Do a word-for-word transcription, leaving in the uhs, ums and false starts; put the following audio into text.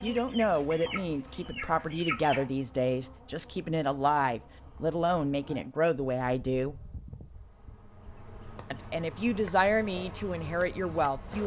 You don't know what it means keeping property together these days, just keeping it alive, let alone making it grow the way I do. And if you desire me to inherit your wealth, you